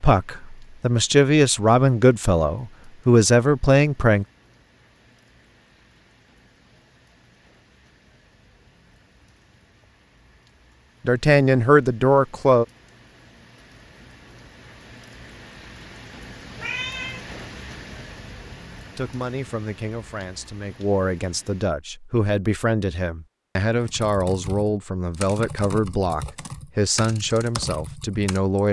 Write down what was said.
Puck, the mischievous Robin Goodfellow, who is ever playing pranks. D'Artagnan heard the door close. Took money from the King of France to make war against the Dutch, who had befriended him. The head of Charles rolled from the velvet-covered block. His son showed himself to be no loyal.